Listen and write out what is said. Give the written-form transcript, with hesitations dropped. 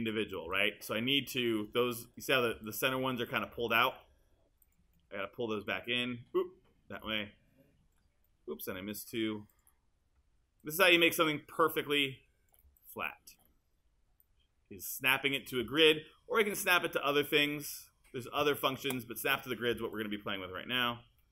individual, right? So I need to, those, you see how the center ones are kind of pulled out? I gotta pull those back in. Oop, that way. Oops, and I missed 2. This is how you make something perfectly flat. Is snapping it to a grid, or you can snap it to other things. There's other functions, but snap to the grid is what we're going to be playing with right now.